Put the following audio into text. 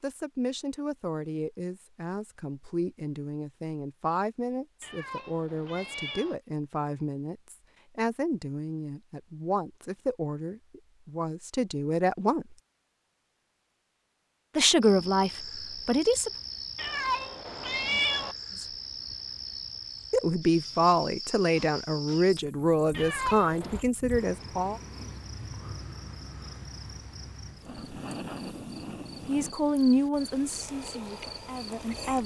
the submission to authority is as complete in doing a thing in 5 minutes, if the order was to do it in 5 minutes, as in doing it at once, if the order was to do it at once. The sugar of life, but it is... It would be folly to lay down a rigid rule of this kind to be considered as all. He is calling new ones unceasingly forever and ever.